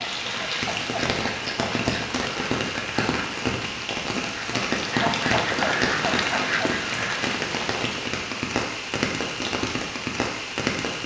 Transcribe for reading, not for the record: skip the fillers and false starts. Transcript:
(no speech)